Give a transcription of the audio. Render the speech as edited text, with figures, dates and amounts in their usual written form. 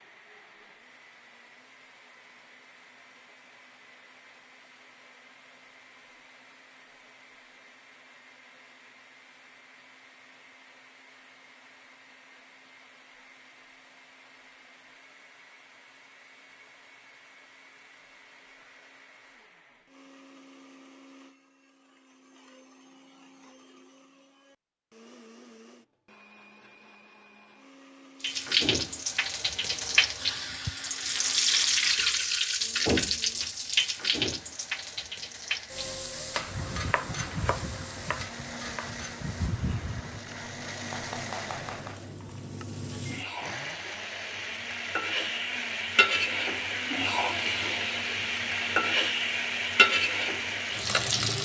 (no speech)